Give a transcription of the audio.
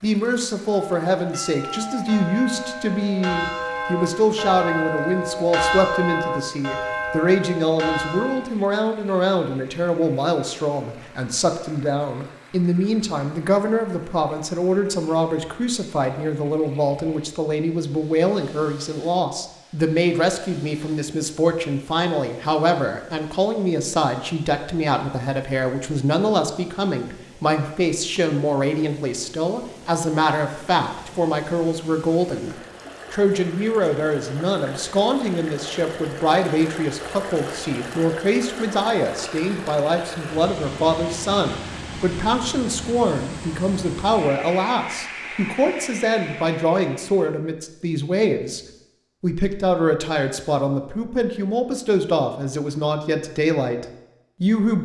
Be merciful for heaven's sake, just as you used to be. He was still shouting when a wind squall swept him into the sea. The raging elements whirled him around and around in a terrible maelstrom and sucked him down. In the meantime, the governor of the province had ordered some robbers crucified near the little vault in which the lady was bewailing her recent loss. The maid rescued me from this misfortune finally, however, and calling me aside, she decked me out with a head of hair which was nonetheless becoming. My face shone more radiantly still, as a matter of fact, for my curls were golden. Trojan hero, there is none absconding in this ship with bride of Atreus' cuckold seed, nor crazed Medea, stained by life's blood of her father's son. But passion scorn becomes the power, alas, who courts his end by drawing sword amidst these waves. We picked out a retired spot on the poop, and Eumolpus dozed off, as it was not yet daylight. You who